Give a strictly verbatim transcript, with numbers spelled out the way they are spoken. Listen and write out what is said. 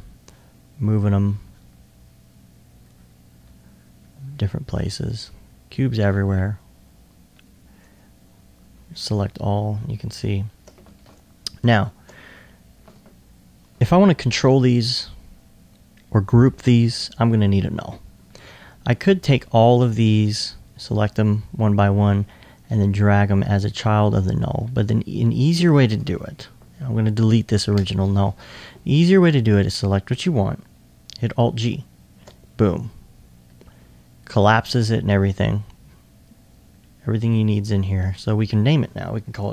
moving them different places. Cubes everywhere. Select all, you can see. Now, if I want to control these or group these, I'm going to need a null. I could take all of these, select them one by one, and then drag them as a child of the null. But then an easier way to do it, I'm going to delete this original null. The easier way to do it is select what you want, hit Alt G, boom. Collapses it and everything. Everything you need's in here. So we can name it now. We can call